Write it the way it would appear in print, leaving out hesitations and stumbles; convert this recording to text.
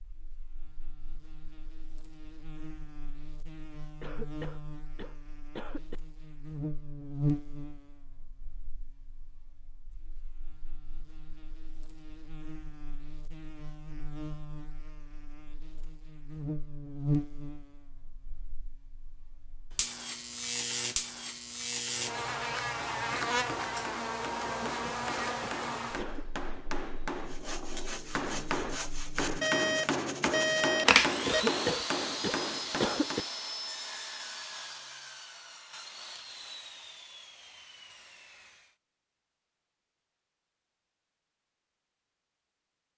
(no speech)